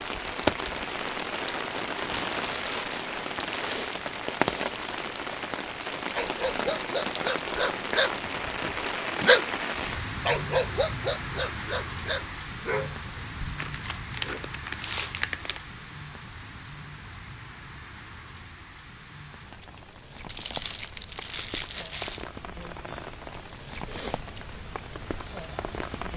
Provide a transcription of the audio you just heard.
(no speech)